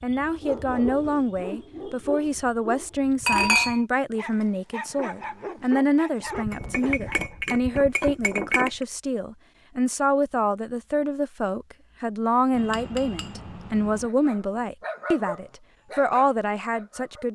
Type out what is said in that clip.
And now he had gone no long way before he saw the westering sun shine brightly from a naked sword. And then another sprang up to meet it, and he heard faintly the clash of steel, and saw withal that the third of the folk had long and light raiment, and was a woman belike. Leave at it, for all that I had such good